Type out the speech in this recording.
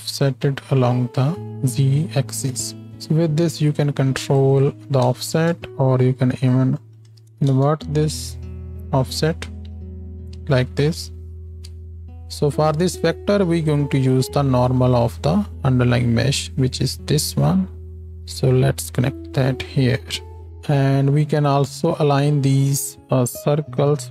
set it along the z-axis. So with this you can control the offset, or you can even invert this offset like this. So for this vector we're going to use the normal of the underlying mesh, which is this one. So let's connect that here, and we can also align these circles